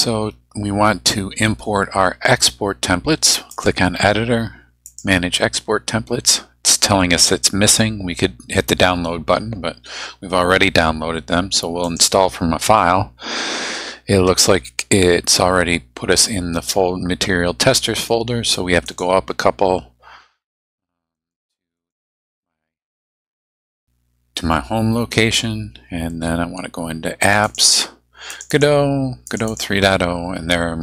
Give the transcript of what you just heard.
So we want to import our export templates. Click on Editor, Manage Export Templates. It's telling us it's missing. We could hit the download button, but we've already downloaded them, so we'll install from a file. It looks like it's already put us in the material testers folder, so we have to go up a couple to my home location, and then I want to go into Apps, Godot 3.0, and there are